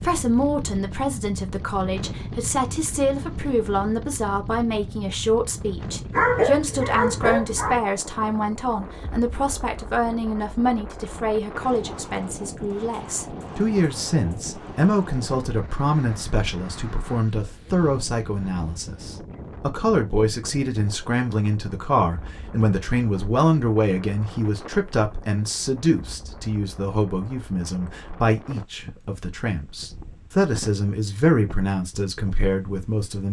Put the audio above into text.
Professor Morton, the president of the college, had set his seal of approval on the bazaar by making a short speech. He understood Anne's growing despair as time went on, and the prospect of earning enough money to defray her college expenses grew less. 2 years since, Emo consulted a prominent specialist who performed a thorough psychoanalysis. A colored boy succeeded in scrambling into the car, and when the train was well underway again, he was tripped up and seduced, to use the hobo euphemism, by each of the tramps. Aestheticism is very pronounced as compared with most of the